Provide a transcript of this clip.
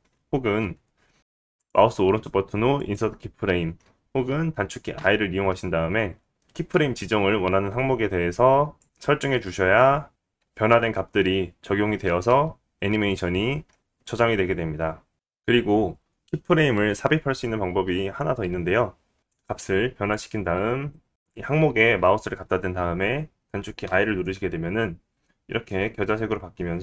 혹은 마우스 오른쪽 버튼 후 인서트 키프레임 혹은 단축키 I를 이용하신 다음에 키프레임 지정을 원하는 항목에 대해서 설정해 주셔야 변화된 값들이 적용이 되어서 애니메이션이 저장이 되게 됩니다. 그리고 키프레임을 삽입할 수 있는 방법이 하나 더 있는데요. 값을 변화시킨 다음 이 항목에 마우스를 갖다 댄 다음에 단축키 I를 누르시게 되면은 이렇게 겨자색으로 바뀌면서